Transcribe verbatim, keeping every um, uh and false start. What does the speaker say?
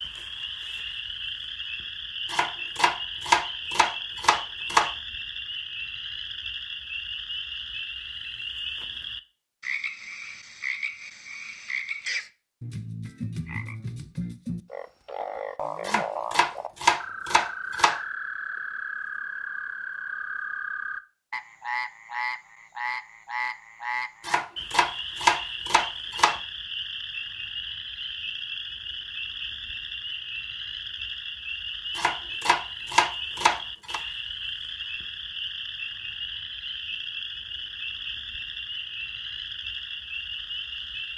(no speech)